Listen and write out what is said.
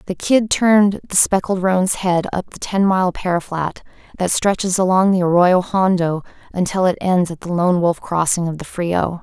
The kid turned the speckled roan's head up the 10-mile paraflat that stretches along the Arroyo Hondo until it ends at the Lone Wolf crossing of the Frio.